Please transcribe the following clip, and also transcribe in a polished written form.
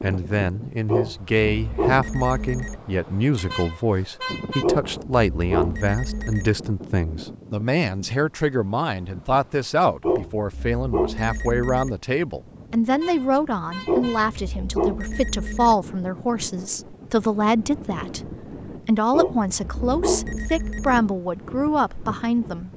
And then, in his gay, half-mocking, yet musical voice, he touched lightly on vast and distant things. The man's hair-trigger mind had thought this out before Phelan was halfway around the table. And then they rode on and laughed at him till they were fit to fall from their horses. So the lad did that, and all at once a close, thick bramblewood grew up behind them.